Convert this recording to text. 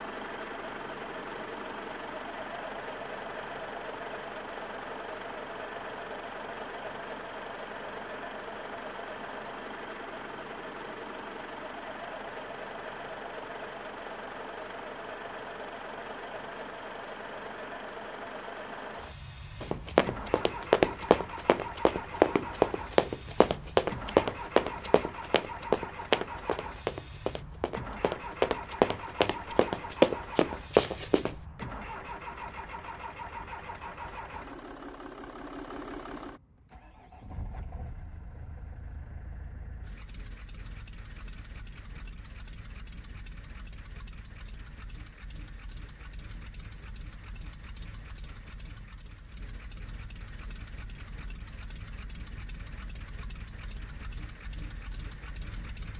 (no speech)